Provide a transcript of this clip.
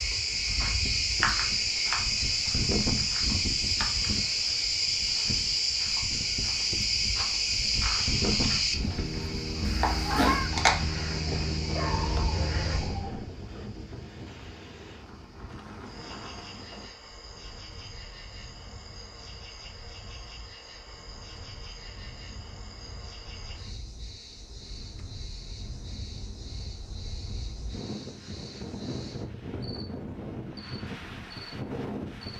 (no speech)